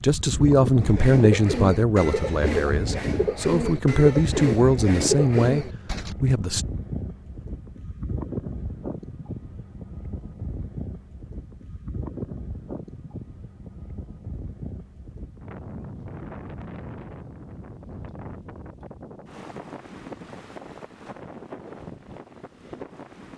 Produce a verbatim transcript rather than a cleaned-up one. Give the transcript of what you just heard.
Just as we often compare nations by their relative land areas, so if we compare these two worlds in the same way, we have the